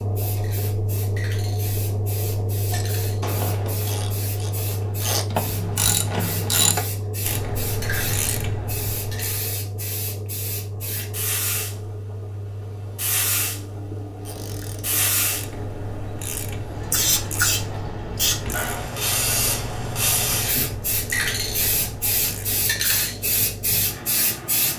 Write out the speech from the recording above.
(no speech)